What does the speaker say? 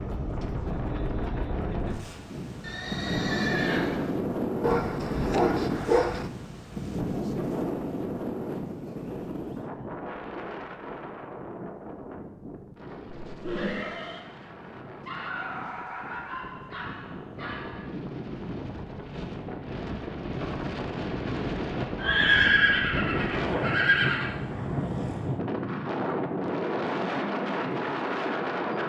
(no speech)